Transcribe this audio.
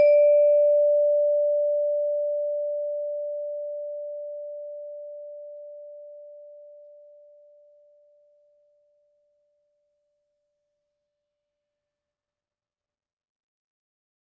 (no speech)